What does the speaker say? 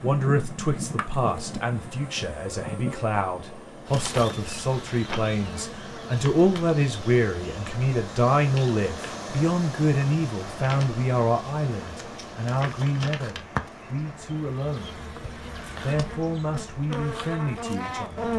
wandereth twixt the past and future as a heavy cloud, hostile to the sultry plains, and to all that is weary, and can neither die nor live. Beyond good and evil found we are our island, and our green meadow, we two alone. Therefore must we be friendly to each other.